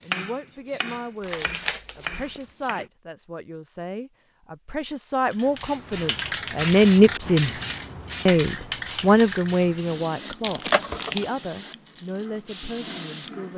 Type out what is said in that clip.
and you won't forget my word. A precious sight, that's what you'll say. A precious sight, more confident, and then nips in. One of them waving a white cloth, the other no less a person in silver.